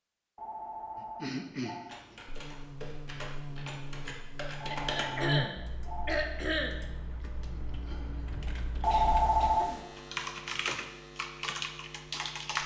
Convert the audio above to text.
(no speech)